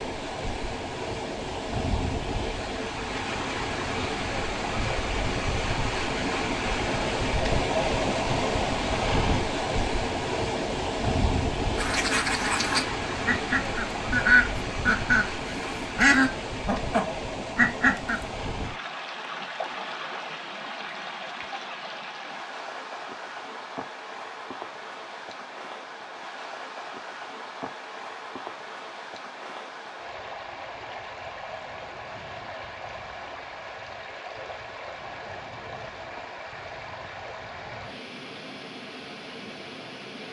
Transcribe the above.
(no speech)